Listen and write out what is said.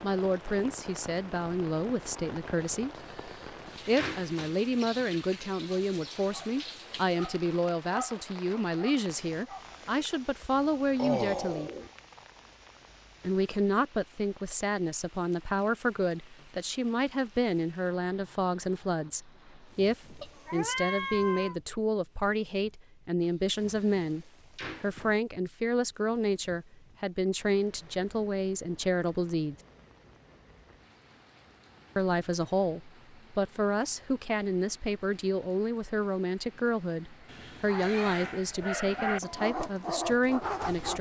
"My lord Prince," he said, bowing low with stately courtesy, "if, as my lady mother and good Count William would force me, I am to be loyal vassal to you, my lieges here, I should but follow where you dare to lead. And we cannot but think with sadness upon the power for good that she might have been in her land of fogs and floods, if, instead of being made the tool of party hate and the ambitions of men, her frank and fearless girl nature had been trained to gentle ways and charitable deeds. Her life as a whole. But for us, who can in this paper deal only with her romantic girlhood, her young life is to be taken as a type of the stirring and extraordinary